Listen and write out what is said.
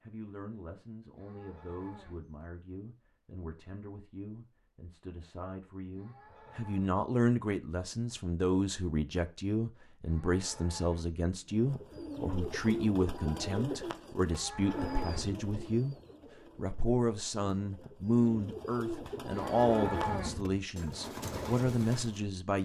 Have you learned lessons only of those who admired you, and were tender with you, and stood aside for you? Have you not learned great lessons from those who reject you, and brace themselves against you, or who treat you with contempt, or dispute the passage with you? Rapport of sun, moon, earth, and all the constellations, what are the messages by